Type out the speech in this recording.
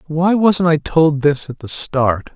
Why wasn't I told this at the start?